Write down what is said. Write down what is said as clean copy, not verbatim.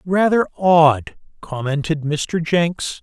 "Rather odd," commented Mr. Jenks.